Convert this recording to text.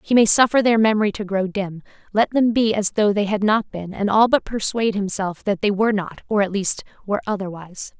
He may suffer their memory to grow dim, let them be as though they had not been, and all but persuade himself that they were not, or at least were otherwise.